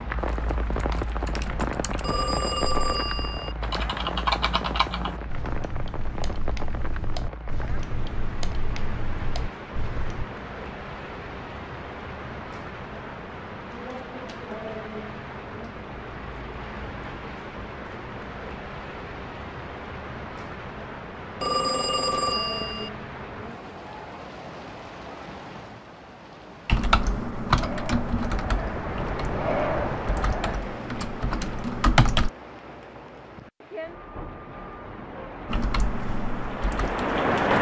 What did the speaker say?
(no speech)